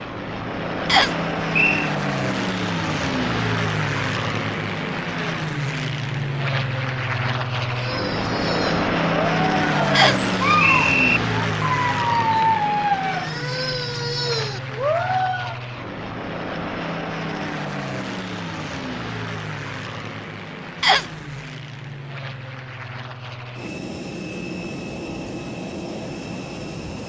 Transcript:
(no speech)